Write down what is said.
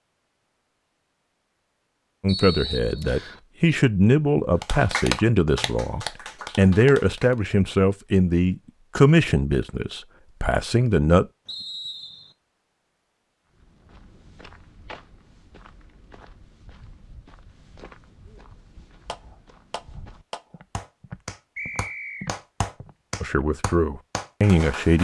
Featherhead that he should nibble a passage into this law and there establish himself in the commission business, passing the nut. Withdrew, hanging a shady